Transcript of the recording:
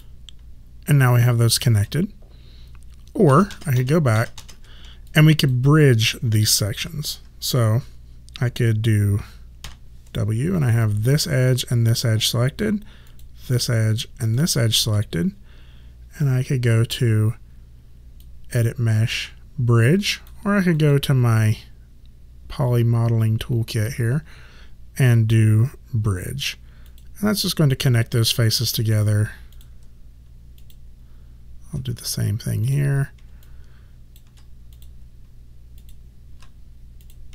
And now we have those connected. Or I could go back and we could bridge these sections. So I could do W, and I have this edge and this edge selected, this edge and this edge selected, and I could go to Edit Mesh, Bridge, or I could go to my Poly Modeling Toolkit here and do Bridge. And that's just going to connect those faces together. I'll do the same thing here.